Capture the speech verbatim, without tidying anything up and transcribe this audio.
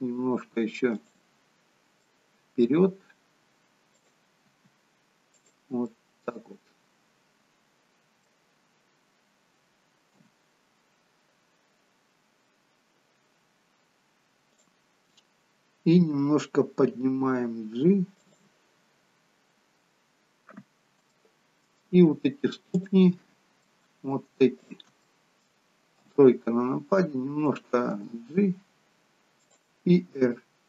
немножко еще вперед. Вот так вот. И немножко поднимаем G. И вот эти ступни, вот эти, тройка на нападе, немножко G и R.